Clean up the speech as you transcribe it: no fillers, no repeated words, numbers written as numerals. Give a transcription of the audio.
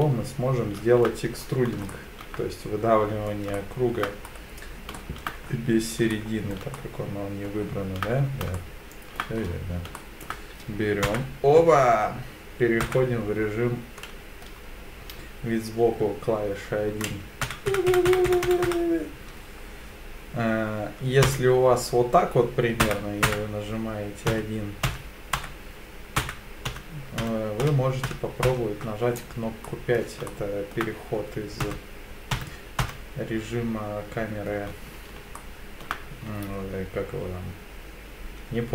мы сможем сделать экструдинг, то есть выдавливание круга без середины, так как он не выбрано, да? Все верно. Берем. Оба! Переходим в режим вид сбоку клавиша 1. Если у вас вот так вот примерно, и вы нажимаете 1, вы можете попробовать нажать кнопку 5. Это переход из режима камеры, как его там,